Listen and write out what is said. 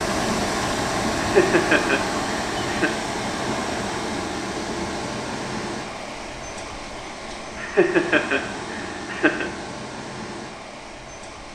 (no speech)